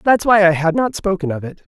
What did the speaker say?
That's why I had not spoken of it.